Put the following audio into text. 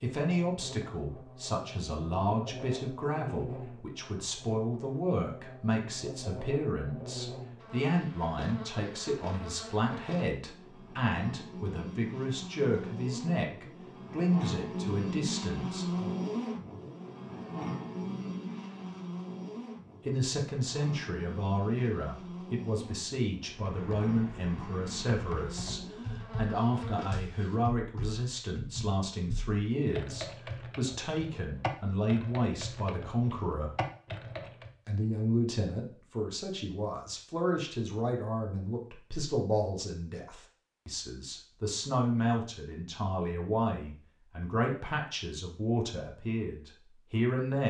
If any obstacle, such as a large bit of gravel, which would spoil the work, makes its appearance, the antlion takes it on his flat head and, with a vigorous jerk of his neck, flings it to a distance. In the 2nd century of our era, it was besieged by the Roman Emperor Severus, and after a heroic resistance lasting 3 years, was taken and laid waste by the conqueror. And a young lieutenant, for such he was, flourished his right arm and looked pistol balls in death. The snow melted entirely away, and great patches of water appeared. Here and there